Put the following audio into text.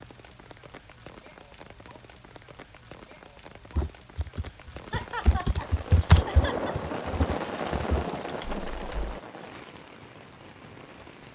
(no speech)